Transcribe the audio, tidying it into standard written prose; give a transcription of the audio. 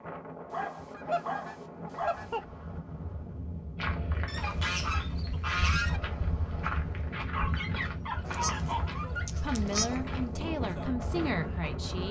"Come, miller, come, tailor, come, singer," cried she.